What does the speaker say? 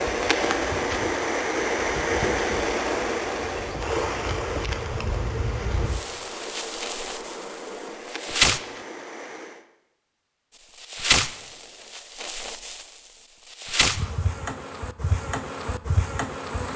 (no speech)